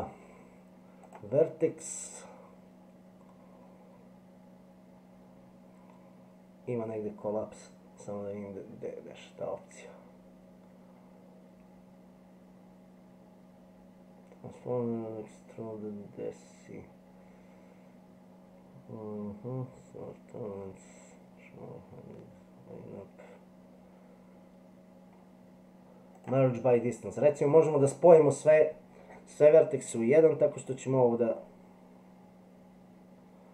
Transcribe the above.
vertex ima negdje kolaps, samo da vidim gdje je beše ta opcija. Transform extrude desi. Sortons, merge by distance. Recimo možemo da spojimo sve vertexe u jedan tako što ćemo ovo da